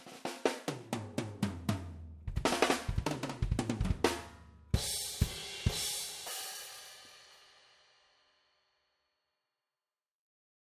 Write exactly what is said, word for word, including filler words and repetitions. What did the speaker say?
(no speech)